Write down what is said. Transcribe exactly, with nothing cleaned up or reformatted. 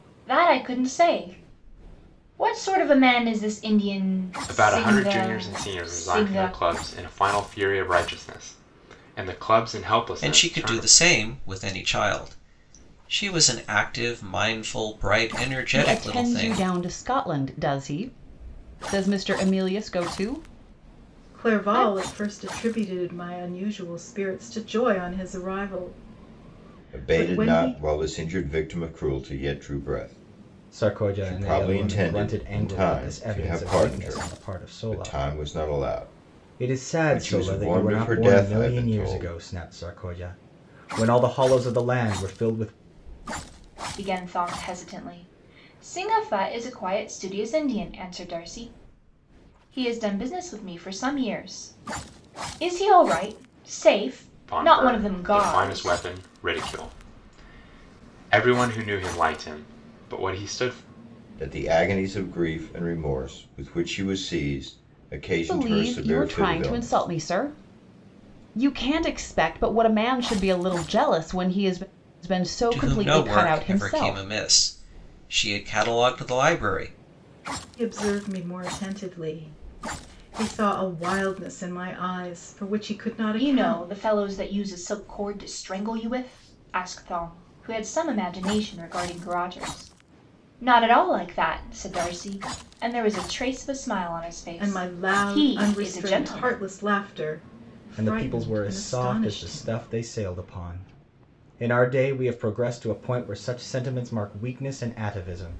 "That I couldn't say. What sort of a man is this Indian?" About a hundred juniors and seniors resigned from their clubs in a final fury of righteousness, and the clubs in helplessness. And she could do the same with any child. She was an active, mindful, bright, energetic little thing. He attends you down to Scotland, does he? Does Mister Emilius go too? Clerval at first attributed my unusual spirits to joy on his arrival. Abated not he... while this injured victim of cruelty yet drew breath. Sarkoja and probably intended in time to have pardoned her, part of Sola. But time was not allowed. It is sad, Sola, that you were not born a million years ago, snapped Sarkoja, when all the hollows of the land were filled with... began Thonk hesitantly. Singafa is a quiet, studious Indian, answered Darcy. He has done business with me for some years. Is he all right? Safe? Von not Berg, one of them gods. The finest weapon, ridicule. Everyone who knew him liked him, but what he stood for... That the agonies of grief and remorse with which he was seized occasioned her severe fit of illness. You were trying to insult me, sir. You can't expect but what a man should be a little jealous when he has been so completely cut out himself. To whom no work ever came amiss. She had catalogued the library. He observed me more attentively. He saw a wildness in my eyes for which he could not account. You know, the fellows that use a silk cord to strangle you with? Asked Thong, who had some imagination regarding garroters. Not at all like that, said Darcy, and there was a trace of a smile on his face. And my loud, he unrestrained, heartless laughter. And the peoples were as soft as the stuff they sailed upon. In our day we have progressed to a point where such sentiments mark weakness and atavism.